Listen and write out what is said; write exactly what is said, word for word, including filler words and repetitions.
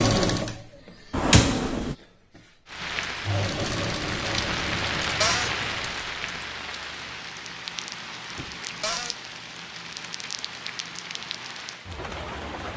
(no speech)